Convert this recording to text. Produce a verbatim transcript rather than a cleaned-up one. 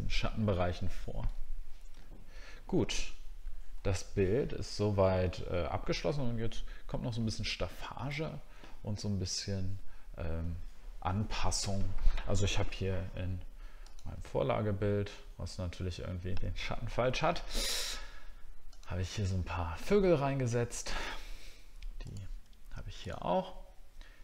Schattenbereichen vor. Gut, das Bild ist soweit äh, abgeschlossen und jetzt kommt noch so ein bisschen Staffage und so ein bisschen ähm, Anpassung. Also ich habe hier in meinem Vorlagebild, was natürlich irgendwie den Schatten falsch hat, habe ich hier so ein paar Vögel reingesetzt. Die habe ich hier auch.